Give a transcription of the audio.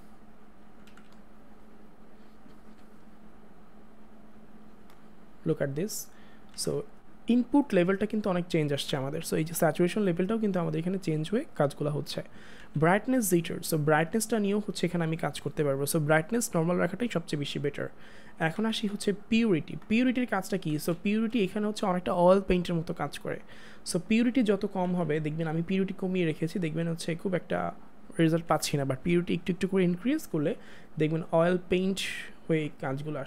Look at this. So input লেভেলটা কিন্তু অনেক চেঞ্জ আসছে আমাদের। সো এই যে স্যাচুরেশন লেভেলটাও কিন্তু আমাদের এখানে চেঞ্জ হয়ে কাজগুলো হচ্ছে। ব্রাইটনেস জিটার, সো ব্রাইটনেসটা নিয়েও হচ্ছে এখানে আমি কাজ করতে পারবো। সো ব্রাইটনেস নর্মাল রাখাটাই সবচেয়ে বেশি বেটার। এখন আসি হচ্ছে পিউরিটি। পিউরিটির কাজটা কি? সো পিউরিটি এখানে হচ্ছে অনেকটা অয়েল পেইন্টের মতো কাজ করে। সো পিউরিটি যত কম হবে দেখবেন, আমি পিউরিটি কমিয়ে রেখেছি, দেখবেন হচ্ছে খুব একটা রেজাল্ট পাচ্ছি না, বাট পিউরিটি একটু একটু করে ইনক্রিজ করলে দেখবেন অয়েল পেইন্ট হয়ে কাজগুলো